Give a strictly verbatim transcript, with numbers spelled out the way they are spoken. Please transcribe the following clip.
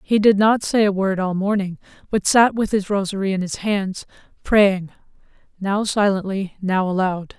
He did not say a word all morning, but sat with his rosary in his hands, praying, now silently, now aloud.